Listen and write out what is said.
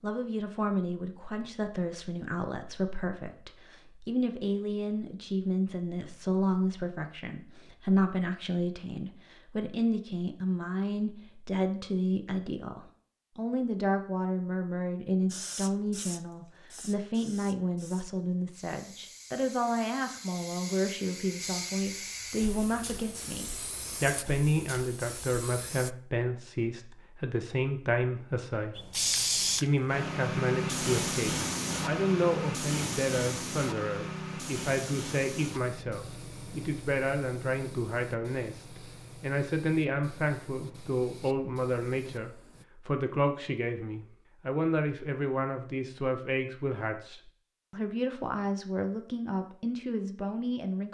Love of uniformity would quench the thirst for new outlets for perfect, even if alien achievements in this so long as perfection had not been actually attained, would indicate a mind dead to the ideal. Only the dark water murmured in its stony channel, and the faint night wind rustled in the sedge. "That is all I ask, Mallonger," she repeated softly, "that you will not forget me." Jack Penny and the doctor must have been seized at the same time as I. Jimmy might have managed to escape. I don't know of any better thunderer, if I do say it myself. It is better than trying to hide our nest, and I certainly am thankful to old Mother Nature for the cloak she gave me. I wonder if every one of these 12 eggs will hatch. Her beautiful eyes were looking up into his bony and wrinkled